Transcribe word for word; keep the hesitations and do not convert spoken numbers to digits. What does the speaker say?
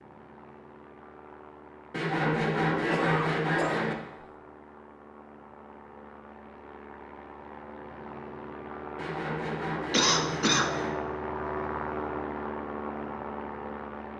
(no speech)